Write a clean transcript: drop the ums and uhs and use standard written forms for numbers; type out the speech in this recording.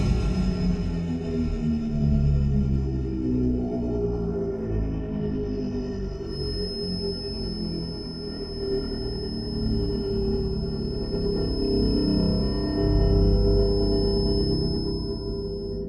(no speech)